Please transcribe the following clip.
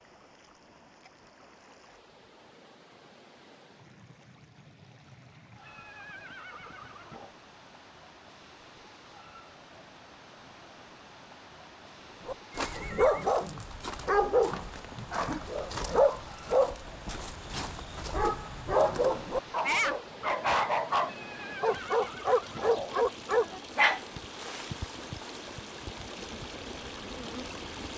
(no speech)